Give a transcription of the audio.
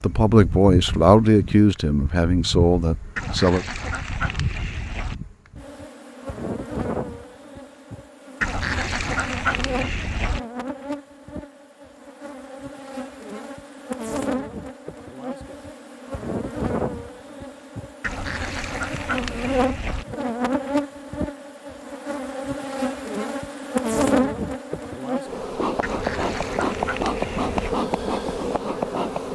The public voice loudly accused him of having sold that seller.